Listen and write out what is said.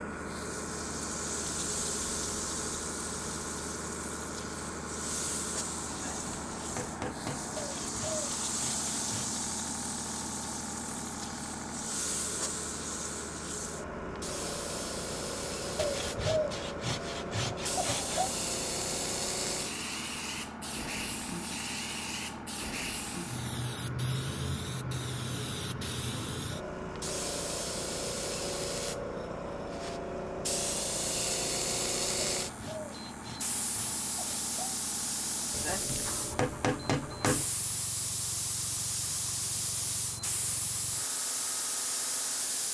(no speech)